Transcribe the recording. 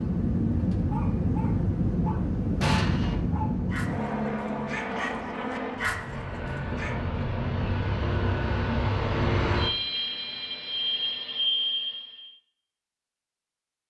(no speech)